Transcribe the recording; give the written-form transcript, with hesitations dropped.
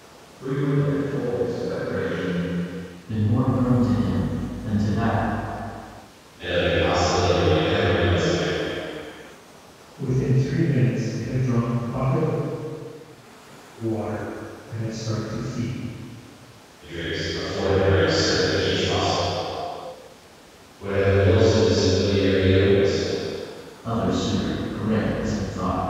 frequent and full deceleration is more prone to him than to that. And a big possibility when you ever do this way. Within 3 minutes, it had drunk a bucket of water and had started to feed. He drinks a 40-gram sip of each fossil. Would Evan Wilson disciplinary yogurt? Others sooner, correct as he thought.